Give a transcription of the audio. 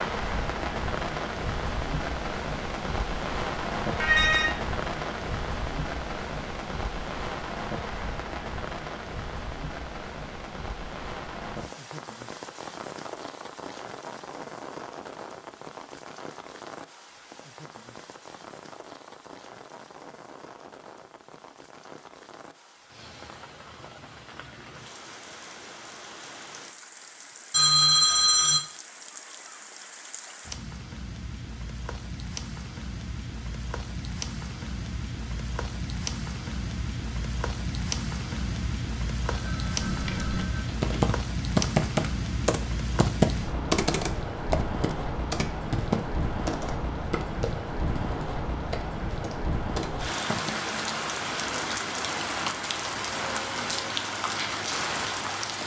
(no speech)